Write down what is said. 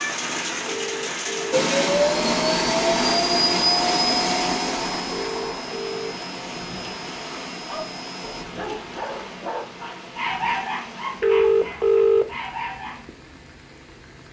(no speech)